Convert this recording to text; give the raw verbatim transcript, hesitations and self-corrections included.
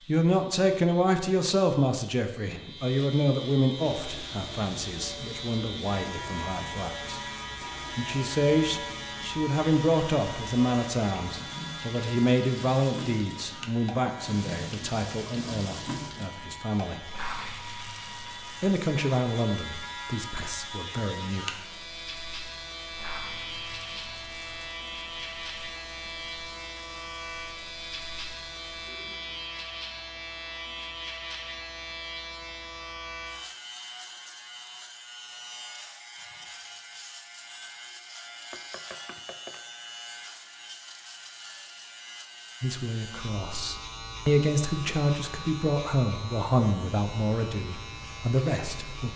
You have not taken a wife to yourself, Master Geoffrey, or you would know that women oft have fancies which wander widely from hard facts. And she says she would have him brought up as a man-at-arms, so that he may do valiant deeds and win back some day the title and honour of his family. In the country round London, these pests were very new. His way across. He against whom charges could be brought home were hung without more ado, and the rest were